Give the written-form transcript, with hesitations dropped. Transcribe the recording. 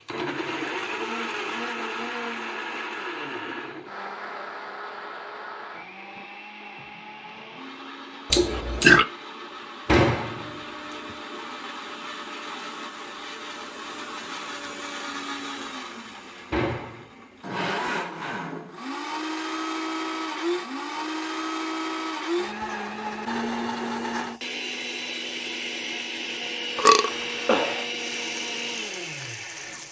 (no speech)